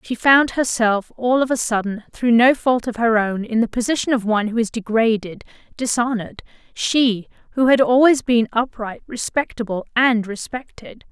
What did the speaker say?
she found herself, all of a sudden, through no fault of her own, in the position of one who is degraded, dishonoured. She, who had always been upright, respectable, and respected.